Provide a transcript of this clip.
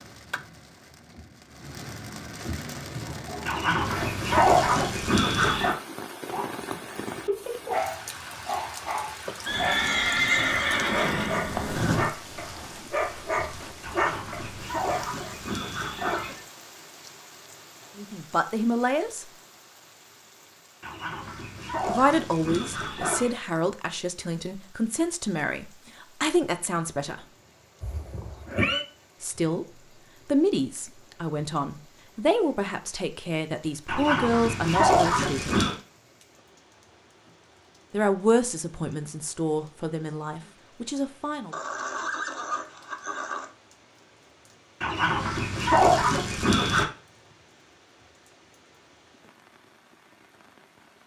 But the Himalayas? Provided always, Sid Harold Ashes Tillington consents to marry. I think that sounds better. Still, the middies, I went on. They will perhaps take care that these poor girls are not ill-treated. There are worse disappointments in store for them in life, which is a final.